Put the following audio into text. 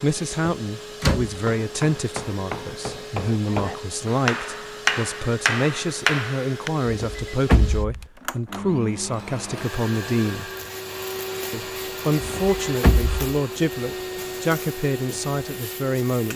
Mrs. Houghton, who was very attentive to the Marquis, and whom the Marquis liked, was pertinacious in her inquiries after Popenjoy, and cruelly sarcastic upon the Dean. Unfortunately for Lord Giblet, Jack appeared in sight at this very moment,